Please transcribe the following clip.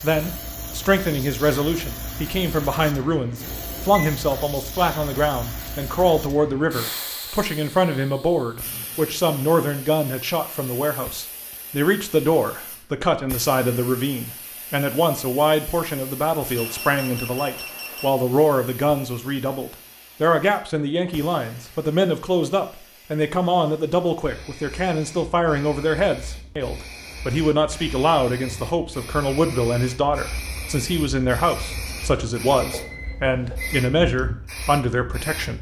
Then, strengthening his resolution, he came from behind the ruins, flung himself almost flat on the ground, and crawled toward the river, pushing in front of him a board, which some northern gun had shot from the warehouse. They reached the door, the cut in the side of the ravine, and at once a wide portion of the battlefield sprang into the light, while the roar of the guns was redoubled. There are gaps in the Yankee lines, but the men have closed up, and they come on at the double quick, with their cannon still firing over their heads. But he would not speak aloud against the hopes of Colonel Woodville and his daughter, since he was in their house, such as it was, and, in a measure, under their protection.